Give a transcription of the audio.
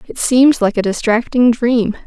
It seems like a distracting dream.